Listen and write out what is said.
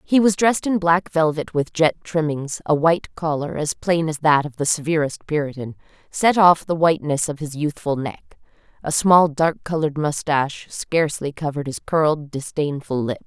He was dressed in black velvet with jet trimmings, a white collar as plain as that of the severest Puritan, set off the whiteness of his youthful neck. A small dark-colored mustache scarcely covered his curled, disdainful lip.